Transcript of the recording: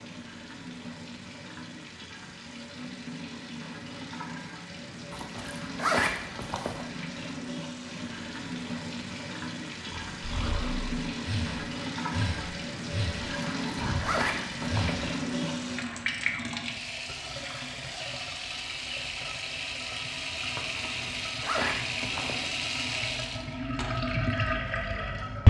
(no speech)